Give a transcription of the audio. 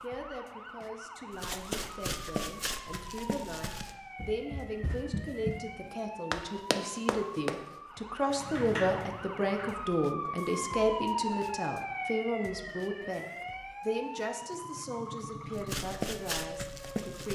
Here they propose to lie hid that day and through the night, then having first collected the cattle which had preceded them, to cross the river at the break of dawn and escape into Natal. Feron is brought back. Then, just as the soldiers appeared above the rise, the